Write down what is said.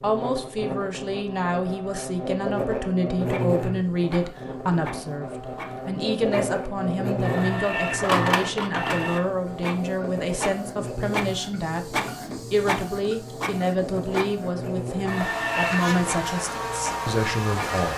Almost feverishly now he was seeking an opportunity to open and read it unobserved, an eagerness upon him that mingled exhilaration at the lure of danger with a sense of premonition that, inevitably, was with him at moments such as this. Possession of all.